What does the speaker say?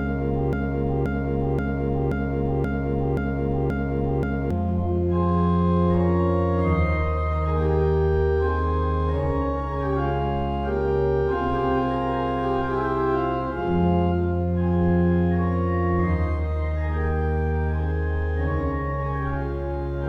(no speech)